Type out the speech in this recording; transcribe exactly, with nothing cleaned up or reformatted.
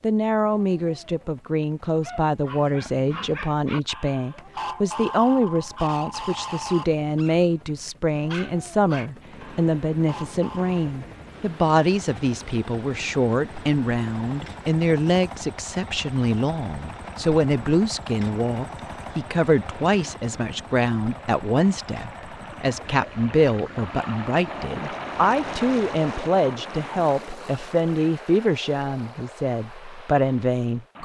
The narrow, meager strip of green close by the water's edge upon each bank was the only response which the Sudan made to spring and summer and the beneficent rain. The bodies of these people were short and round, and their legs exceptionally long, so when a Blueskin walked, he covered twice as much ground at one step as Captain Bill or Button Bright did. "I, too, am pledged to help Effendi Feversham," he said, but in vain.